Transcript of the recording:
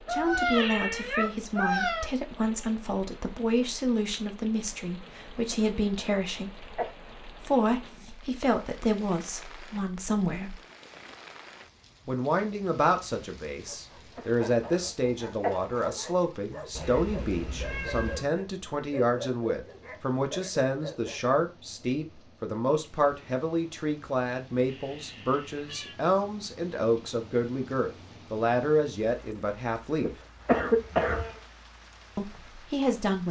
Bound to be allowed to free his mind, Ted at once unfolded the boyish solution of the mystery which he had been cherishing, for he felt that there was one somewhere. When winding about such a base, there is at this stage of the water a sloping, stony beach, some 10 to 20 yards in width, from which ascends the sharp, steep, for the most part heavily tree-clad maples, birches, elms, and oaks of goodly girth, the latter as yet in but half leaf. He has done